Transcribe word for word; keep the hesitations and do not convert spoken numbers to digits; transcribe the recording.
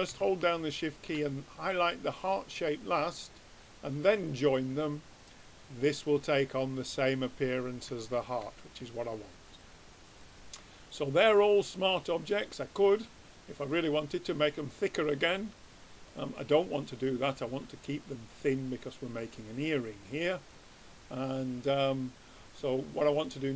Just hold down the shift key and highlight the heart shape last and then join them. This will take on the same appearance as the heart, which is what I want. So they're all smart objects. I could, if I really wanted to, make them thicker again. Um, I don't want to do that. I want to keep them thin because we're making an earring here. And um, so what I want to do